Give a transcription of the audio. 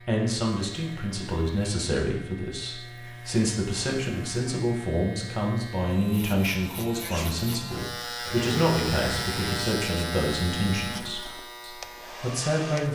And some distinct principle is necessary for this, since the perception of sensible forms comes by an intention caused by the sensible, which is not the case with the perception of those intentions. Let's have